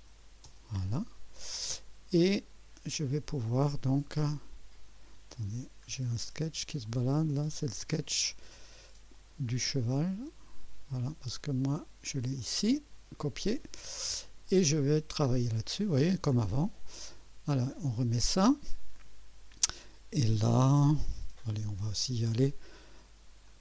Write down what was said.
Voilà. Et je vais pouvoir donc... Attendez, j'ai un sketch qui se balade là, c'est le sketch du cheval. Voilà, parce que moi je l'ai ici, copié. Et je vais travailler là-dessus, vous voyez, comme avant. Voilà, on remet ça. Et là, allez, on va aussi y aller